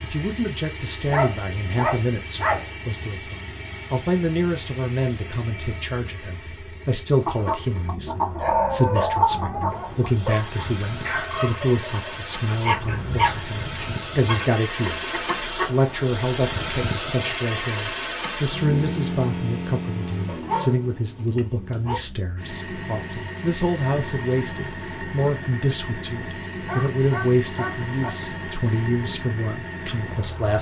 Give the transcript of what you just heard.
"If you wouldn't object to standing by him half a minute, sir," was the reply, "I'll find the nearest of our men to come and take charge of him." "I still call it him, you see," said Mr. Inspector, looking back as he went, with a philosophical smile upon the face of him, "as he's got it here." The lecturer held up a tight, crushed right hand. Mr. and Mrs. Boffin had comforted him, sitting with his little book on these stairs, often. This old house had wasted, more from desuetude than it would have wasted from use 20 years from what conquest lasted.